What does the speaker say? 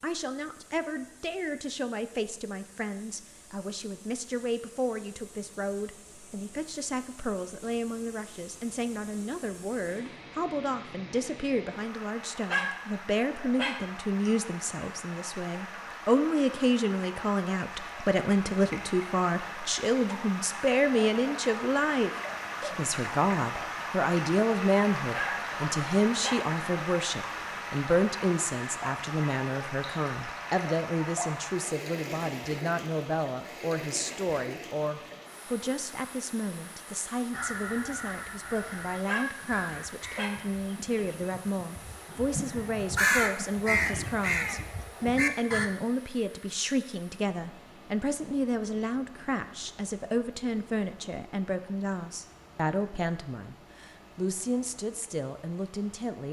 I shall not ever dare to show my face to my friends. I wish you had missed your way before you took this road." And he fetched a sack of pearls that lay among the rushes, and saying not another word, hobbled off and disappeared behind a large stone. The bear permitted them to amuse themselves in this way, only occasionally calling out, when it went a little too far, "Children, spare me an inch of life." He was her god, her ideal of manhood, and to him she offered worship and burnt incense after the manner of her kind. Evidently this intrusive little body did not know Bella or his story, For just at this moment, the silence of the winter's night was broken by loud cries which came from the interior of the Red Moor. Voices were raised with hoarse and raucous cries. Men and women all appeared to be shrieking together, and presently there was a loud crash as of overturned furniture and broken glass. Shadow pantomime. Lucian stood still and looked intently